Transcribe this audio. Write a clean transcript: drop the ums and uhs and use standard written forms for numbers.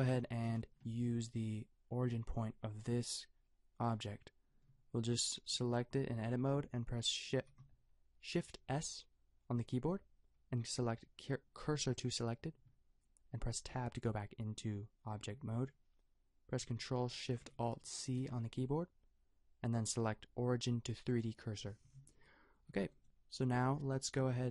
Go ahead and use the origin point of this object. We'll just select it in edit mode and press Shift S on the keyboard and select cursor to selected and press Tab to go back into object mode. Press Control Shift Alt C on the keyboard and then select origin to 3D cursor. Okay, so now let's go ahead